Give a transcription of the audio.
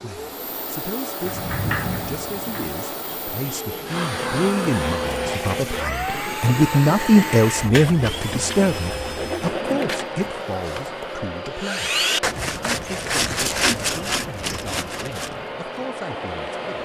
Suppose this man, just as he is, placed $1 billion above a planet, and with nothing else near enough to disturb it, of course it falls to the planet. Of course I feel it's good.